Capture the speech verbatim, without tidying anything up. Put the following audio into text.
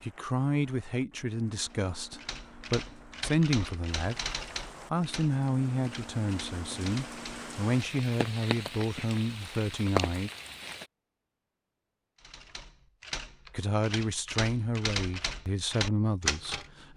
He cried with hatred and disgust, but, sending for the lad, asked him how he had returned so soon, and when she heard how he had brought home the thirteen-eyed, could hardly restrain her rage at his seven mothers,